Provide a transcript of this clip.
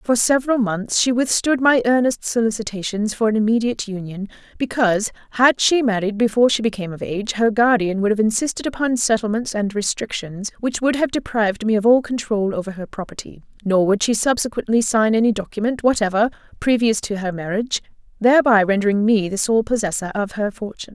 For several months she withstood my earnest solicitations for an immediate union, because, had she married before she became of age, her guardian would have insisted upon settlements and restrictions which would have deprived me of all control over her property. Nor would she subsequently sign any document whatever previous to her marriage, thereby rendering me the sole possessor of her fortune.